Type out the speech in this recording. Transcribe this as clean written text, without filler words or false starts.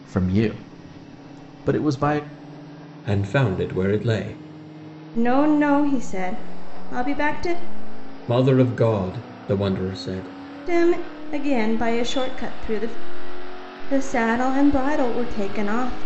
from you. But it was by... and found it where it lay. No, no, he said. I'll be back to... Mother of God, the wanderer said. Him again by a shortcut through the... The saddle and bridle were taken off.